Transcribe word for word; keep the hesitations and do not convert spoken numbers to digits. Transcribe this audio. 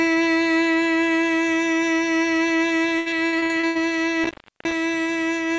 (no speech)